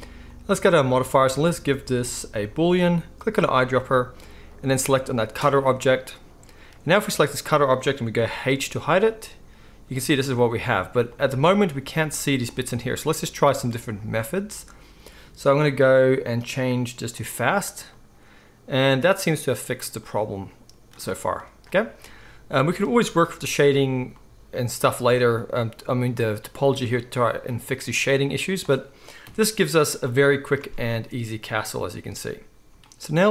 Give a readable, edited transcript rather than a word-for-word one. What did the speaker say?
Let's get our modifiers and let's give this a boolean, click on the eyedropper, and then select on that cutter object. Now if we select this cutter object and we go H to hide it, you can see this is what we have, but at the moment we can't see these bits in here. So let's just try some different methods. So I'm going to go and change this to fast, and that seems to have fixed the problem so far. Okay, we can always work with the shading and stuff later. I mean the topology here to try and fix these shading issues, but this gives us a very quick and easy castle, as you can see. So now